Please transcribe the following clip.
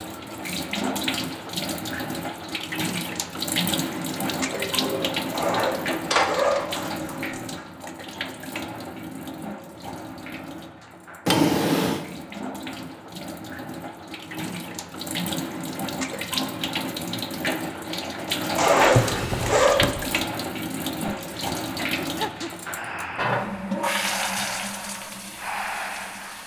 (no speech)